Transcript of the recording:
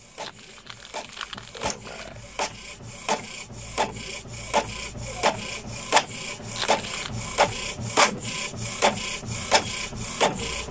(no speech)